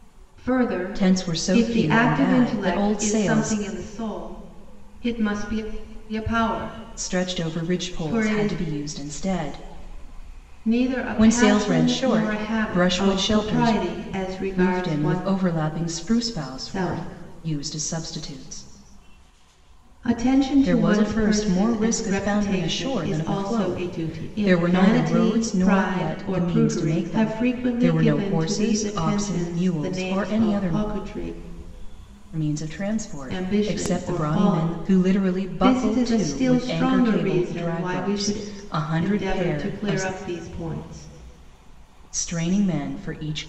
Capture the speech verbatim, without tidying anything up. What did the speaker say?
Further, tents were so if few the active and bad intellect that old is sails something in the soul, it must be a, a power stretched over ridgepoles had to be used instead. Neither a when sails ran short, brushwood shelters as moved in with overlapping spruce boughs were used as substitutes. Attention there was at first more risk of foundering ashore than of afloat. There were neither roads nor yet the means to make them. There were no horses, oxen, mules, or any other means of transport, except the brawny men who literally buckled to with anchor cables and drag ropes, a hundred pair to clear up these points. Straining men for each